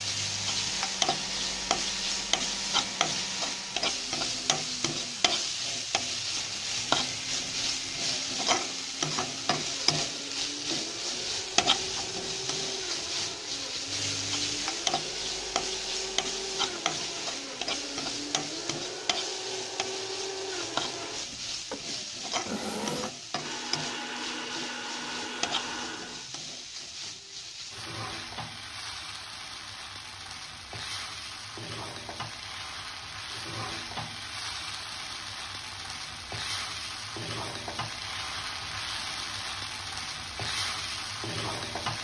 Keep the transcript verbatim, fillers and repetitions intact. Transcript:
(no speech)